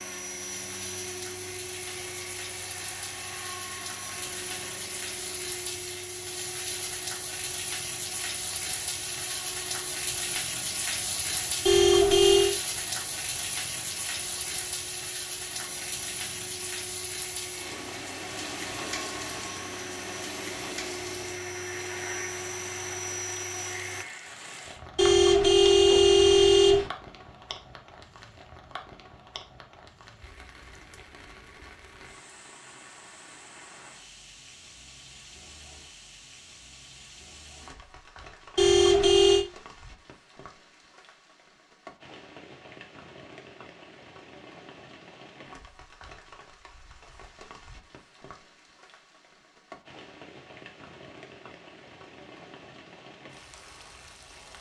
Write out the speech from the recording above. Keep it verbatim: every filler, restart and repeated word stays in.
(no speech)